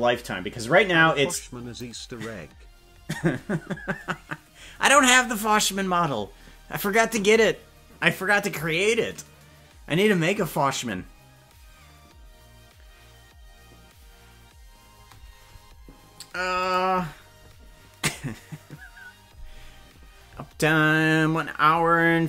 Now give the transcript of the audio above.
lifetime, because right now it's... Foshman Easter egg. I don't have the Foshman model. I forgot to get it. I forgot to create it. I need to make a Foshman. Uptime 1 hour and